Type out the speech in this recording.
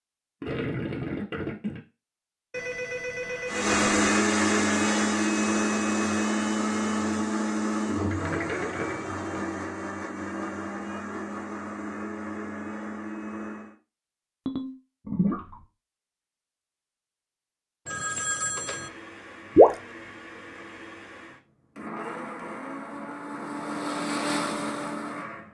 (no speech)